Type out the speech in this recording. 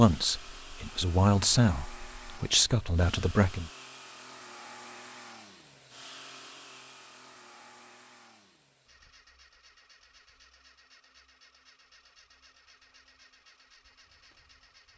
Once it was a wild sow which scuttled out of the bracken.